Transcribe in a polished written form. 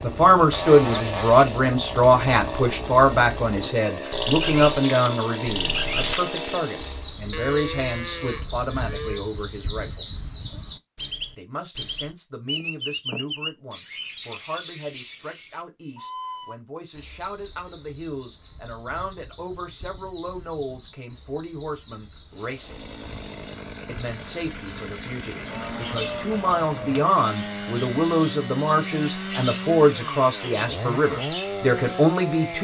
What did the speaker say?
The farmer stood with his broad-brimmed straw hat pushed far back on his head, looking up and down the ravine, a perfect target, and Barry's hand slipped automatically over his rifle. They must have sensed the meaning of this maneuver at once, for hardly had he stretched out east when voices shouted out of the hills, and around and over several low knolls came 40 horsemen racing. It meant safety for the fugitive, because 2 miles beyond were the willows of the marshes and the fords across the Asper River. There could only be 2